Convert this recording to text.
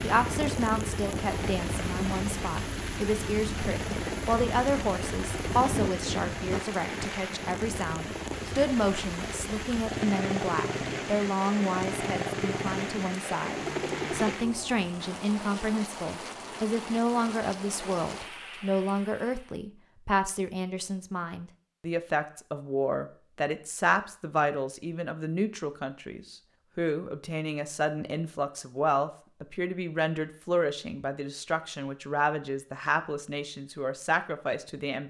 The officer's mount still kept dancing on one spot, with his ears pricked, while the other horses, also with sharp ears erect to catch every sound, stood motionless, looking at the men in black, their long, wise heads inclined to one side, something strange and incomprehensible, as if no longer of this world, no longer earthly, passed through Anderson's mind. The effects of war, that it saps the vitals even of the neutral countries, who, obtaining a sudden influx of wealth, appear to be rendered flourishing by the destruction which ravages the hapless nations who are sacrificed to the ambition